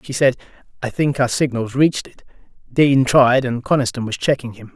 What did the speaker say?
She said, "I think our signals reached it." Dean tried and Coniston was checking him.